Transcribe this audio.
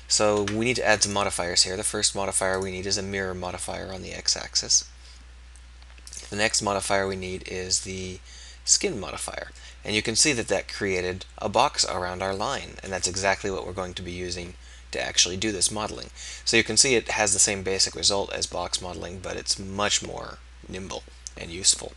So we need to add some modifiers here. The first modifier we need is a mirror modifier on the x-axis. The next modifier we need is the skin modifier. And you can see that that created a box around our line, and that's exactly what we're going to be using to actually do this modeling. So you can see it has the same basic result as box modeling, but it's much more nimble and useful.